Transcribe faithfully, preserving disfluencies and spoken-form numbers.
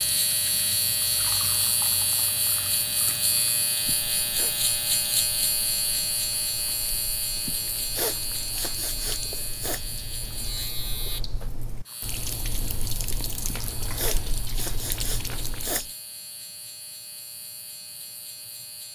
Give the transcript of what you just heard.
(no speech)